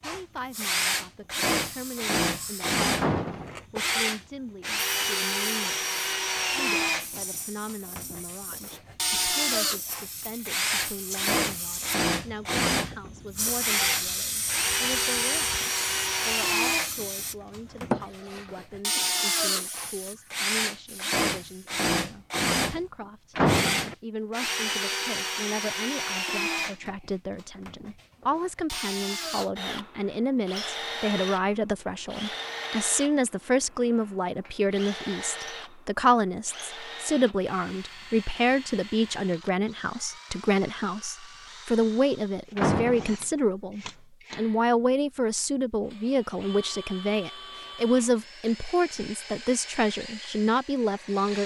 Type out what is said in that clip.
25 miles off the coast terminating in the Pacific, which loomed dimly through the marine light, by the phenomenon of a mirage. The tortoise was suspended between land and water. Now Granite House was more than their dwelling. It was their warehouse. There were all the stores belonging to the colony, weapons, instruments, tools, ammunition, provisions, etc. Pencroft even rushed into the cave whenever any object attracted their attention. All his companions followed him, and in a minute they had arrived at the threshold. As soon as the first gleam of light appeared in the east, the colonists, suitably armed, repaired to the beach under Granite House, for the weight of it was very considerable, and while waiting for a suitable vehicle in which to convey it, it was of importance that this treasure should not be left longer